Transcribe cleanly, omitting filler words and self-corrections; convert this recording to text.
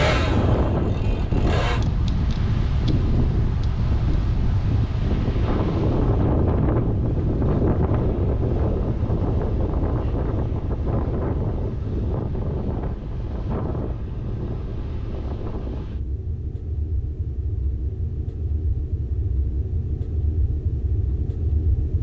(no speech)